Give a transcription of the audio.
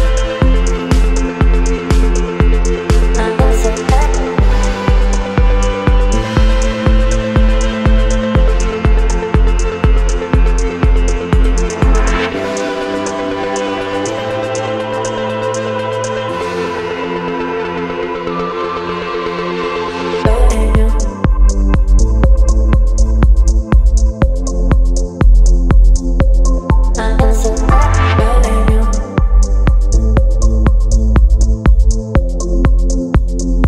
(no speech)